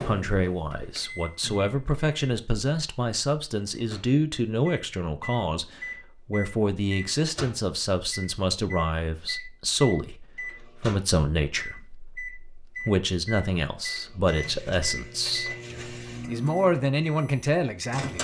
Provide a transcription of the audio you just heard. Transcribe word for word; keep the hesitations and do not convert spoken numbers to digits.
Contrariwise, whatsoever perfection is possessed by substance is due to no external cause, wherefore the existence of substance must arise solely from its own nature, which is nothing else but its essence. Is more than anyone can tell exactly.